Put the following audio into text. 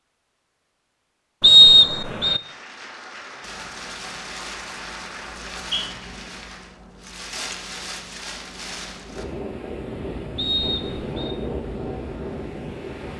(no speech)